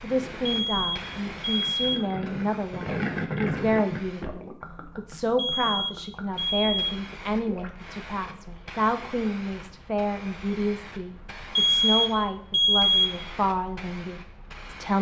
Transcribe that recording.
This queen died, and the king soon married another wife, who was very beautiful, but so proud that she could not bear to think that any one could surpass her. Thou, queen, mayst fair and beauteous be, but Snow white is lovelier far than thee.